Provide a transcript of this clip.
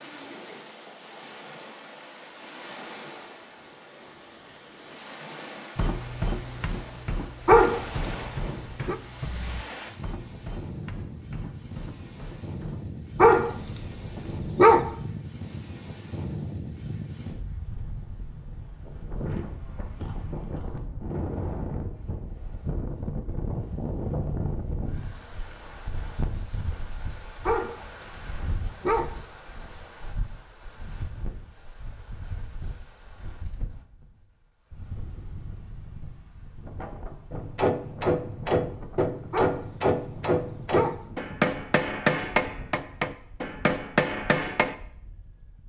(no speech)